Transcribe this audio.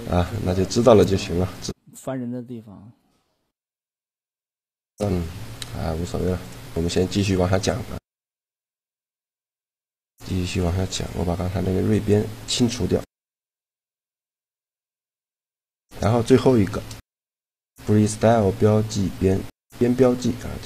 啊，那就知道了就行了。烦人的地方。无所谓了，我们先继续往下讲啊。继续往下讲，我把刚才那个锐边清除掉，然后最后一个 freestyle 标记边标记啊。